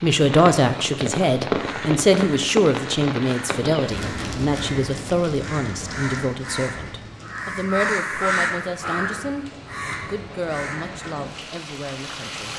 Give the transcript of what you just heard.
Monsieur Darzac shook his head and said he was sure of the chambermaid's fidelity and that she was a thoroughly honest and devoted servant. Of the murder of poor Mademoiselle Stangerson, good girl, much loved everywhere in the country.